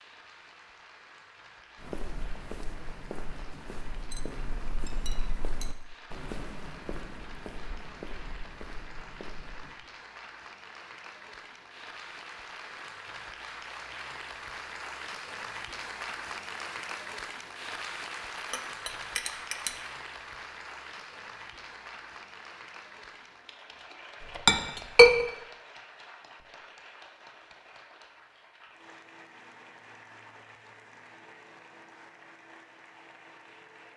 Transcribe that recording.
(no speech)